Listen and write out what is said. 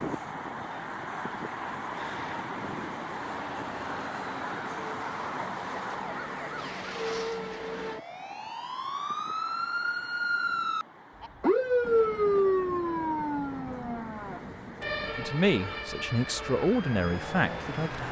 And to me, such an extraordinary fact that I could